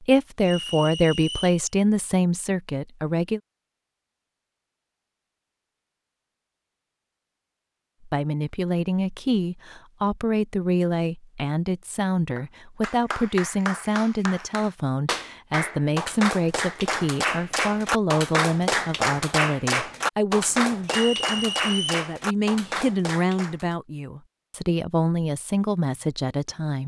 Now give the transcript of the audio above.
If therefore there be placed in the same circuit a regular by manipulating a key, operate the relay and its sounder without producing a sound in the telephone, as the makes and breaks of the key are far below the limit of audibility. I will sing of good and of evil that remain hidden round about you. Of only a single message at a time.